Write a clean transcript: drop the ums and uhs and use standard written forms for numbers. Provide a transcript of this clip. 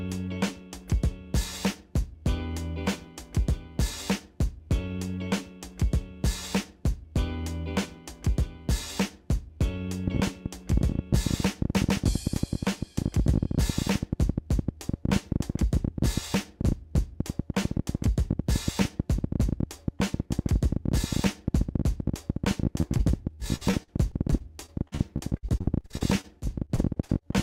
(no speech)